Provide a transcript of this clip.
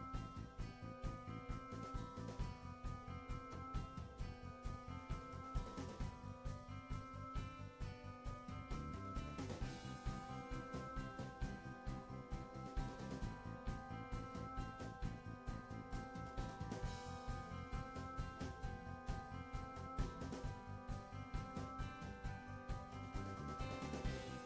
(no speech)